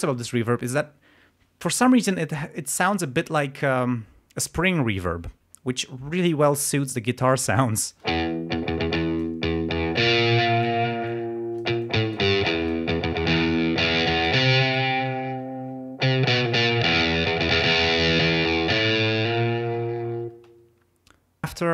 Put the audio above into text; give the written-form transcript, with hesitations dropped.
of this reverb is that for some reason it sounds a bit like a spring reverb, which really well suits the guitar sounds.